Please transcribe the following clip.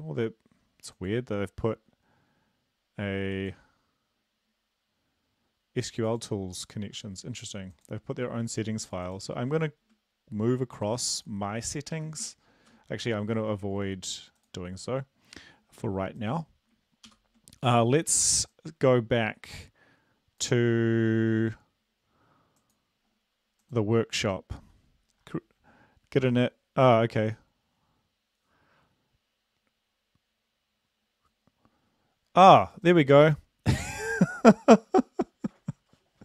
Oh, it's weird that they've put a SQL tools connections. Interesting. They've put their own settings file. So I'm going to move across my settings. Actually, I'm going to avoid doing so for right now. Let's go back to the workshop. Get in it. Oh, okay. Ah, there we go.